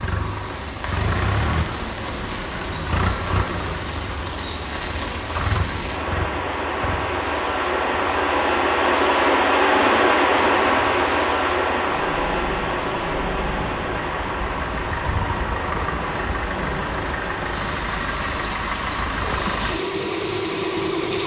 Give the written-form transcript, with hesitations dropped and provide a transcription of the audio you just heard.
(no speech)